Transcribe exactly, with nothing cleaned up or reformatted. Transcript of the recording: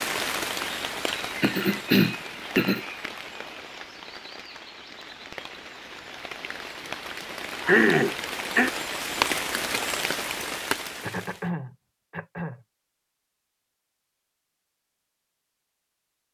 (no speech)